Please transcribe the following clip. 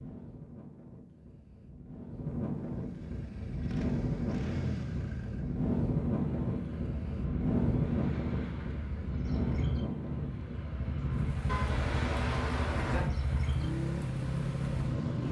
(no speech)